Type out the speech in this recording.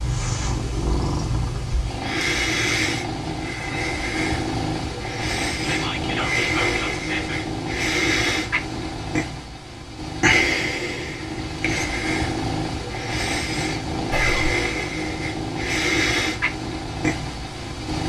(no speech)